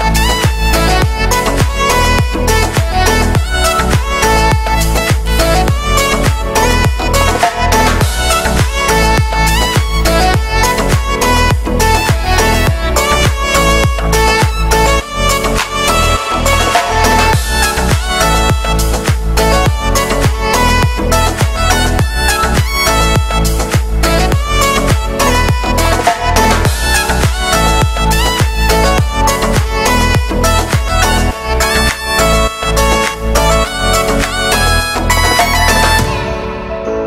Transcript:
(no speech)